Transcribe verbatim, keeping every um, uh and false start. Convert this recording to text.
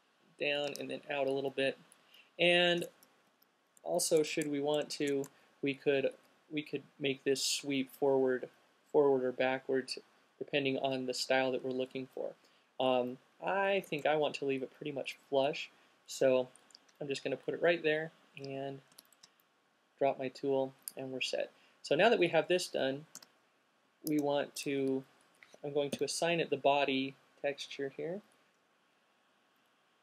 down and then out a little bit. And also, should we want to, we could we could make this sweep forward, forward or backwards, depending on the style that we're looking for. Um, I think I want to leave it pretty much flush, so I'm just going to put it right there and drop my tool, and we're set. So now that we have this done, we want to, I'm going to assign it the body texture here.